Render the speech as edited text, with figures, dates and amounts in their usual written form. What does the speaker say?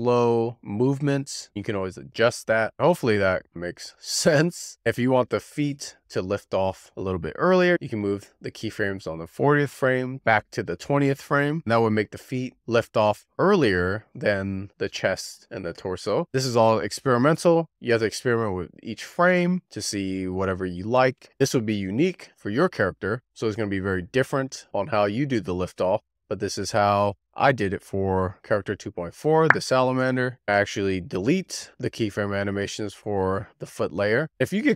slow movements. You can always adjust that. Hopefully that makes sense. If you want the feet to lift off a little bit earlier, you can move the keyframes on the 40th frame back to the 20th frame. That would make the feet lift off earlier than the chest and the torso. This is all experimental. You have to experiment with each frame to see whatever you like. This would be unique for your character, so it's going to be very different on how you do the lift off. But this is how I did it for character 2.4, the salamander. I actually delete the keyframe animations for the foot layer. If you get